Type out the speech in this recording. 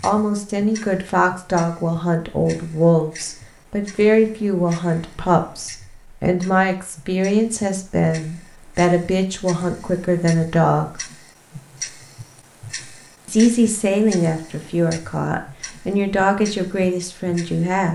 Almost any good fox dog will hunt old wolves, but very few will hunt pups. And my experience has been that a bitch will hunt quicker than a dog. It's easy sailing after a few are caught, and your dog is your greatest friend you have.